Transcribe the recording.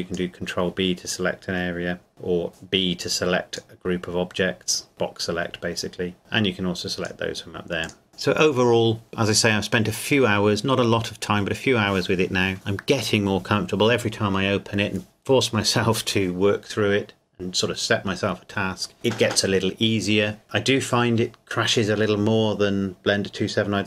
You can do Control B to select an area, or B to select a group of objects, box select basically, and you can also select those from up there. So overall, as I say, I've spent a few hours, not a lot of time, but a few hours with it now. I'm getting more comfortable every time I open it and force myself to work through it and sort of set myself a task. It gets a little easier. I do find it crashes a little more than Blender 2.7.